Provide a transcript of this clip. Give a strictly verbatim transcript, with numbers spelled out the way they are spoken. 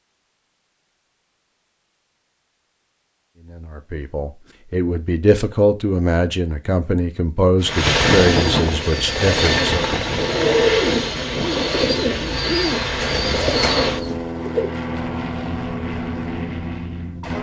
In our people, it would be difficult to imagine a company composed of experiences which differed so.